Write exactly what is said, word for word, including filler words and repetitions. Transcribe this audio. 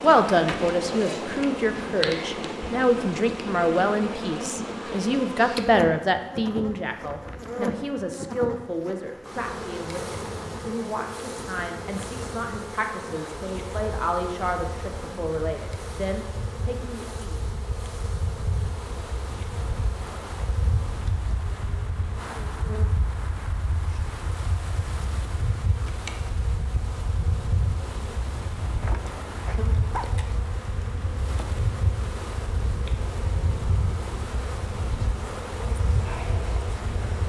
Well done, Fortis. You have proved your courage. Now we can drink from our well in peace, as you have got the better of that thieving jackal. Now he was a skillful wizard, crafty and wicked. When he watched his time and ceased not his practices till he played Ali Shar the trick before related. Then, taking the key,